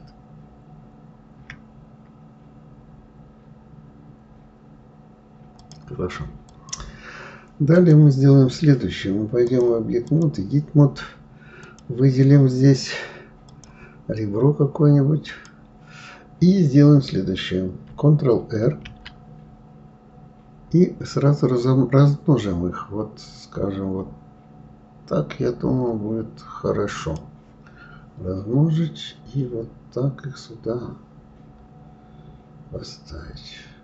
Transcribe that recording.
Хорошо. Далее мы сделаем следующее. Мы пойдем в объект мод, edit мод. Выделим здесь ребро какое-нибудь. И сделаем следующее. Ctrl-R. И сразу размножим их. Вот, скажем, вот так, я думаю, будет хорошо. Размножить и вот так их сюда поставить.